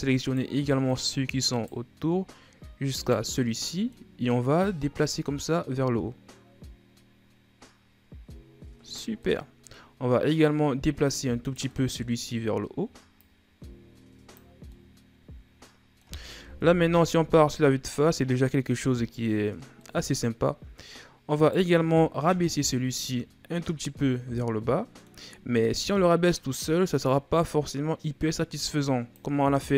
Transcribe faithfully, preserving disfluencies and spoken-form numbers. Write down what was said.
sélectionner également ceux qui sont autour jusqu'à celui-ci et on va déplacer comme ça vers le haut. Super. On va également déplacer un tout petit peu celui-ci vers le haut. Là maintenant, si on part sur la vue de face, c'est déjà quelque chose qui est assez sympa. On va également rabaisser celui-ci un tout petit peu vers le bas. Mais si on le rabaisse tout seul, ça ne sera pas forcément hyper satisfaisant. Comme on l'a fait